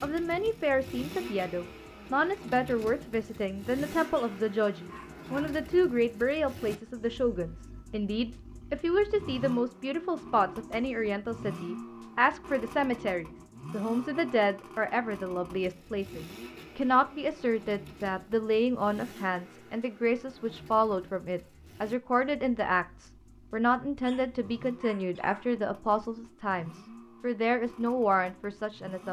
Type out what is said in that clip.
Of the many fair scenes at Yedo, none is better worth visiting than the Temple of Zojoji, one of the two great burial places of the shoguns. Indeed, if you wish to see the most beautiful spots of any oriental city, ask for the cemeteries. The homes of the dead are ever the loveliest places. It cannot be asserted that the laying on of hands and the graces which followed from it, as recorded in the Acts, were not intended to be continued after the apostles' times, for there is no warrant for such an assumption.